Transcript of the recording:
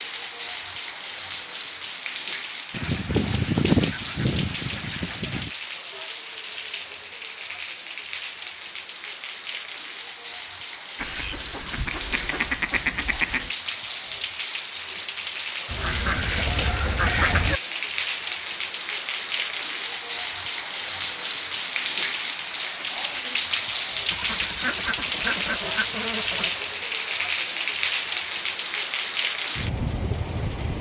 (no speech)